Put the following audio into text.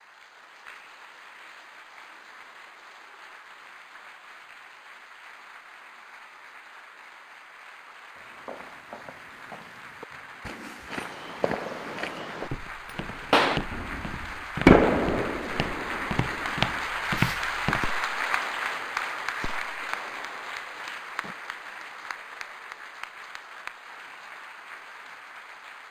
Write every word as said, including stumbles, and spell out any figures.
(no speech)